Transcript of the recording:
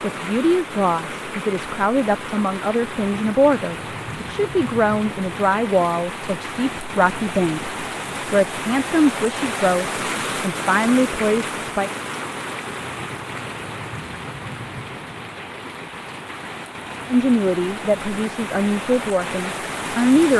Its beauty is lost as it is crowded up among other things in a border. It should be grown in a dry wall or steep, rocky bank, where its handsome, bushy growth and finely poised spikes ingenuity that produces unusual dwarfing are neither